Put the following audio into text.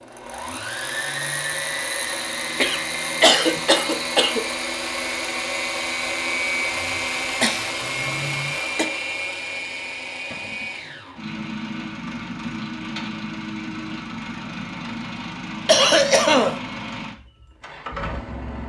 (no speech)